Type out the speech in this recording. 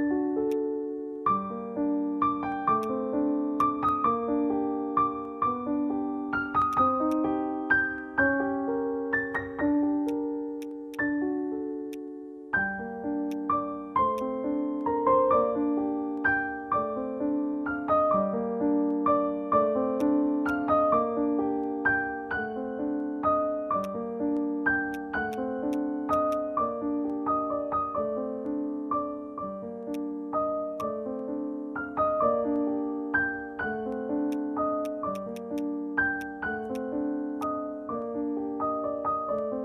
(no speech)